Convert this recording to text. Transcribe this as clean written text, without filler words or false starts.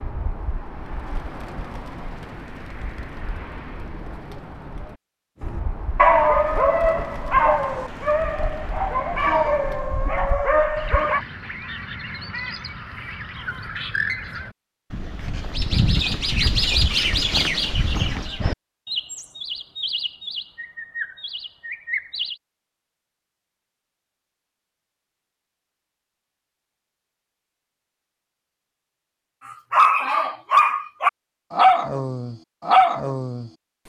(no speech)